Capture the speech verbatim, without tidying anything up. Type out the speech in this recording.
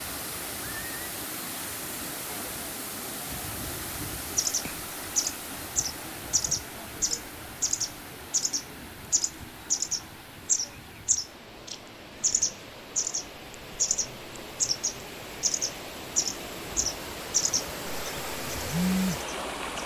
(no speech)